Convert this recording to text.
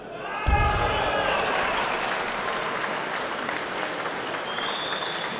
(no speech)